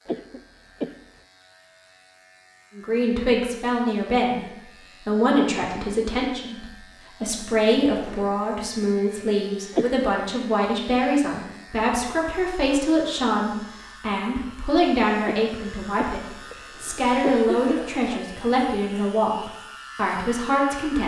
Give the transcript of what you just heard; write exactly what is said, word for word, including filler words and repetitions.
Green twigs fell near Ben, and one attracted his attention. A spray of broad, smooth leaves with a bunch of whitish berries on it. Babs scrubbed her face till it shone, and, pulling down her apron to wipe it, scattered a load of treasures collected in her walk. Art was heart's content.